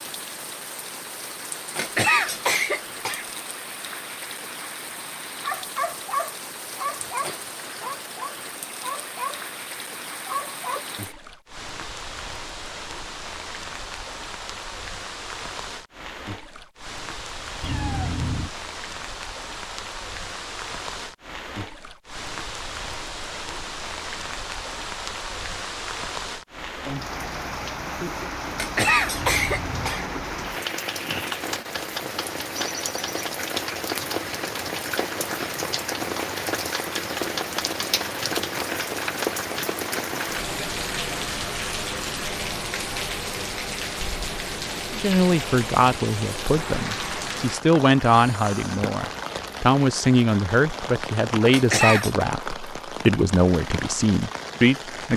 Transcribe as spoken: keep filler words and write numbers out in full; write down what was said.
Generally forgot where he had put them. He still went on hiding more. Tom was singing on the hearth, but he had laid aside the wrap. It was nowhere to be seen. Street, the